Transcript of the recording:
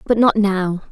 But not now.